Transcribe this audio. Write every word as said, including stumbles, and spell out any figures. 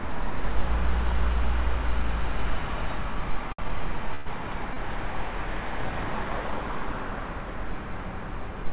(no speech)